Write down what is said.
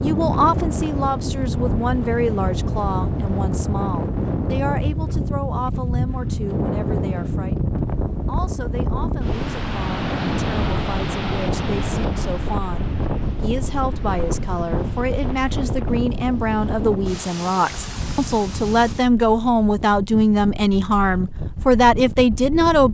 You will often see lobsters with one very large claw and one small. They are able to throw off a limb or two whenever they are frightened. Also, they often lose a claw in the terrible fights of which they seem so fond. He is helped by his color, for it matches the green and brown of the weeds and rocks. Counseled to let them go home without doing them any harm, for that if they did not obey